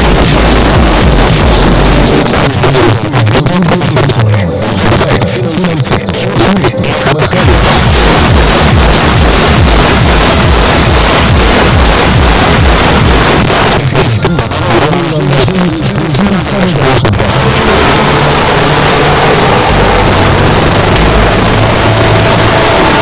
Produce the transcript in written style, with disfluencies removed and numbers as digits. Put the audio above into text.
(no speech)